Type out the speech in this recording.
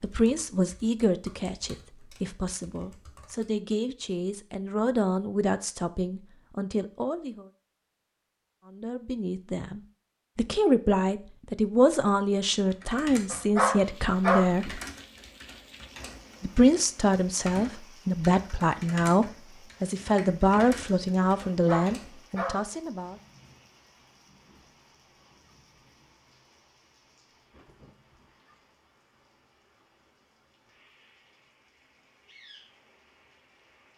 The prince was eager to catch it, if possible, so they gave chase and rode on without stopping until all the horses under beneath them. The king replied that it was only a short time since he had come there. The prince thought himself in a bad plight now, as he felt the barrel floating out from the land and tossing about.